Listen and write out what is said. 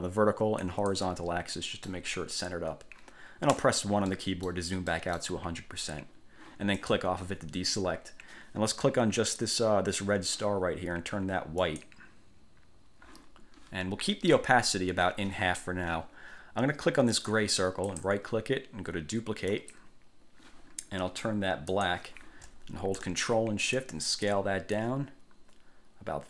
the vertical and horizontal axis just to make sure it's centered up. And I'll press 1 on the keyboard to zoom back out to 100%. And then click off of it to deselect. And let's click on just this, this red star right here and turn that white. And we'll keep the opacity about in half for now. I'm going to click on this gray circle and right click it and go to duplicate. And I'll turn that black and hold Control and Shift and scale that down about